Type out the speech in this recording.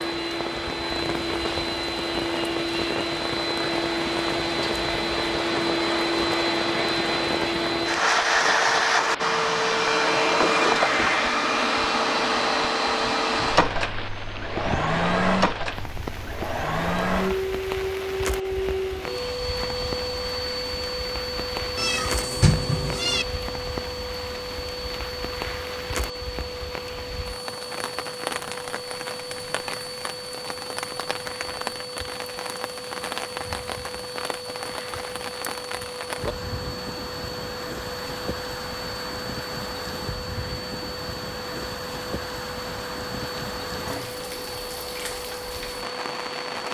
(no speech)